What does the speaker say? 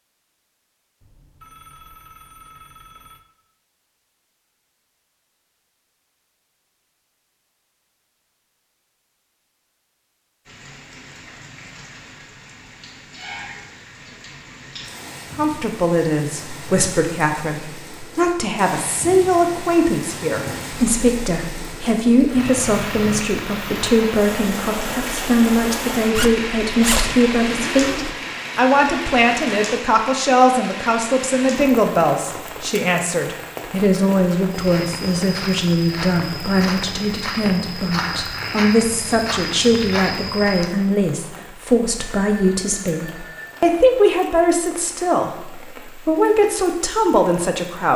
Comfortable it is, whispered Catherine, not to have a single acquaintance here. Inspector, have you ever solved the mystery of the 2 broken coffee cups found amongst the debris at Mrs. Fairbrother's feet? I want to plant in it the cockle shells and the cowslips and the dingle bells, she answered. It has always looked to us as if originally done by an agitated hand, but on this subject she'll be like the grave unless forced by you to speak. I think we had better sit still. We won't get so tumbled in such a crowd.